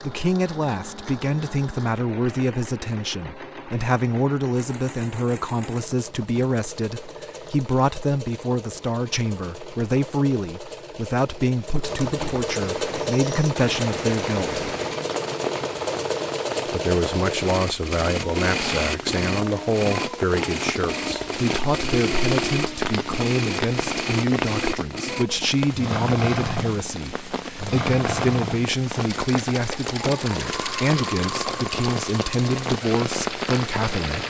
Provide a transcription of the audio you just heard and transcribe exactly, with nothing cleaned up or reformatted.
The king at last began to think the matter worthy of his attention, and having ordered Elizabeth and her accomplices to be arrested, he brought them before the Star Chamber, where they freely, without being put to the torture, made confession of their guilt. But there was much loss of valuable knapsacks, and on the whole, very good shirts. They taught their penitent to declaim against the new doctrines, which she denominated heresy, against innovations in ecclesiastical government, and against the king's intended divorce from Catherine.